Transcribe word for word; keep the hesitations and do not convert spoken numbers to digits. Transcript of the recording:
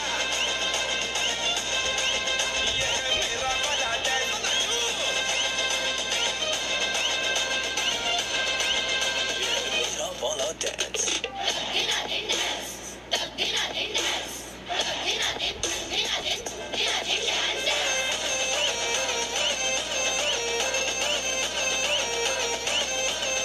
(no speech)